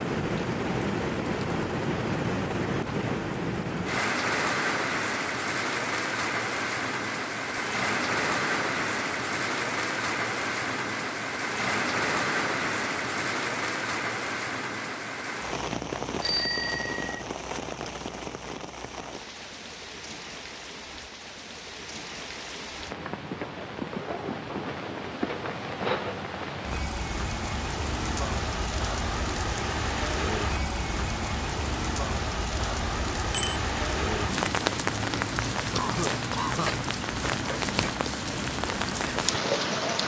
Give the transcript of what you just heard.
(no speech)